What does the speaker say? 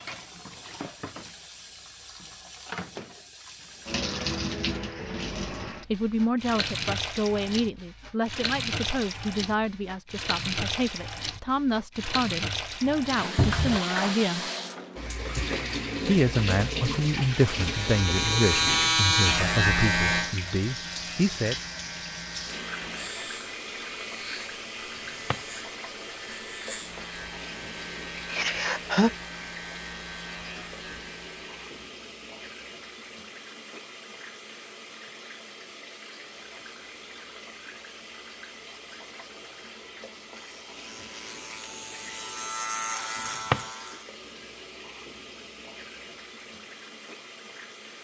It would be more delicate for us to go away immediately, lest it might be supposed he desired to be asked to stop and partake of it. Tom thus departed, no doubt with a similar idea. He is a man utterly indifferent to danger exists in case our other people need be, he said.